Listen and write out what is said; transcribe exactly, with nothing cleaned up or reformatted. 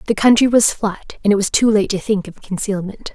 The country was flat, and it was too late to think of concealment.